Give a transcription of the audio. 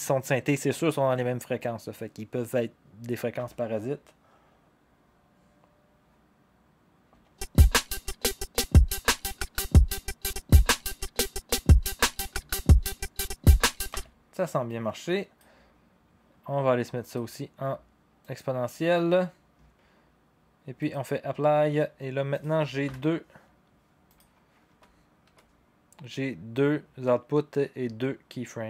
sons de synthé, c'est sûr, sont dans les mêmes fréquences. Ça fait qu'ils peuvent être des fréquences parasites. Ça semble bien marcher. On va aller se mettre ça aussi en exponentiel. Et puis on fait Apply. Et là maintenant j'ai deux outputs et 2 keyframes.